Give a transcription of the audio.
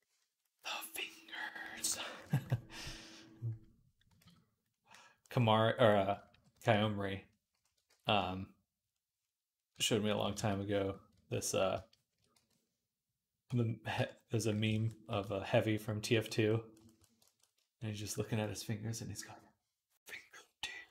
The fingers. Kaomri showed me a long time ago this there's a meme of a Heavy from TF2, and he's just looking at his fingers and he's going,